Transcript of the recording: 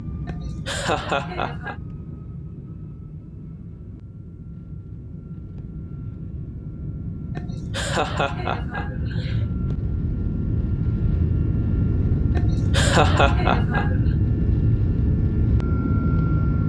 (no speech)